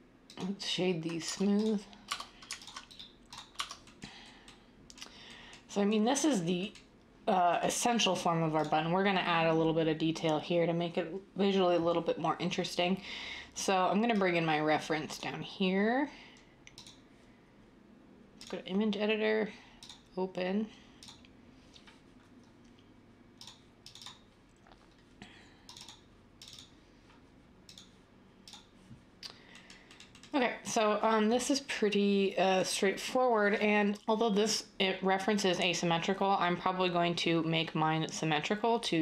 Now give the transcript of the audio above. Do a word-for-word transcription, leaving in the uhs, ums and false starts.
Let's shade these smooth. So I mean, this is the uh, essential form of our button. We're going to add a little bit of detail here to make it visually a little bit more interesting. So I'm going to bring in my reference down here. Let's go to image editor, open. Okay, so um, this is pretty uh, straightforward, and although this it reference is asymmetrical, I'm probably going to make mine symmetrical to